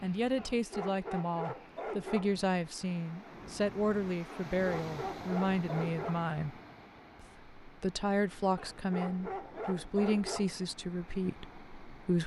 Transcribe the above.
And yet it tasted like them all. The figures I have seen, set orderly for burial, reminded me of mine. The tired flocks come in, whose bleating ceases to repeat, whose